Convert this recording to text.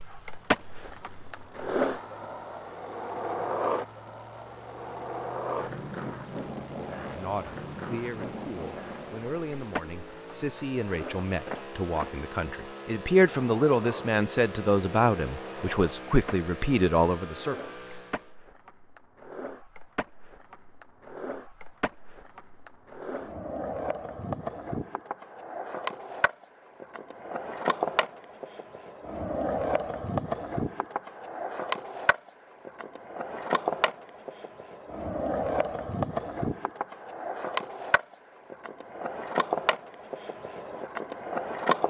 The autumn was clear and cool when early in the morning Sissy and Rachel met to walk in the country. It appeared from the little this man said to those about him, which was quickly repeated all over the circle.